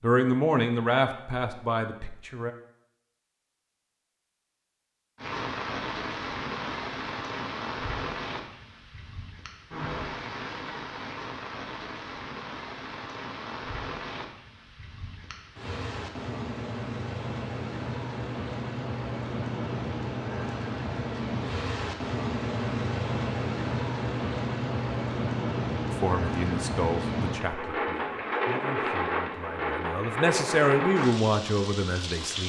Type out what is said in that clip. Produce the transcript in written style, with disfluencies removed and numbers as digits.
During the morning, the raft passed by the picturesque formed in the skulls of the chaplain. If necessary, we will watch over them as they sleep.